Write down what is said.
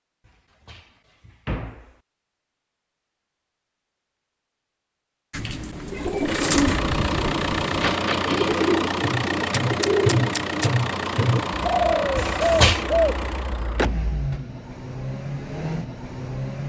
(no speech)